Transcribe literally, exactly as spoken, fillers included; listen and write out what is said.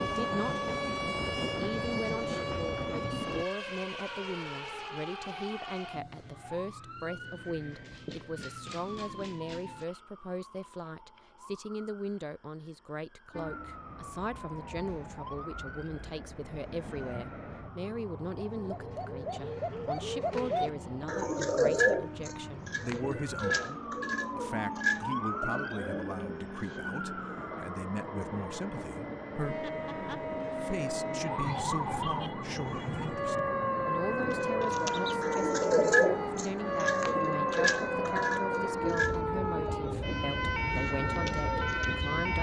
It did not happen. He even went on shipboard with a score of men at the windlass, ready to heave anchor at the first breath of wind. It was as strong as when Mary first proposed their flight, sitting in the window on his great cloak. Aside from the general trouble which a woman takes with her everywhere, Mary would not even look at the creature. On shipboard there is another and greater objection. They were his own. In fact, he would probably have allowed to creep out, had they met with more sympathy. Her face should be so far short of interest. When all those terrors were not suggested in the form of turning back, we may judge of the character of this girl and her motive. They went on deck and climbed up